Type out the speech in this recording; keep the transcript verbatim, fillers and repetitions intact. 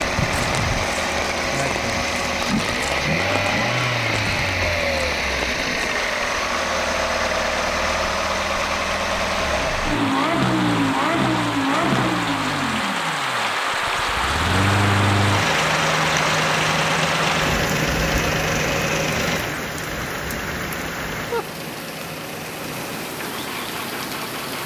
(no speech)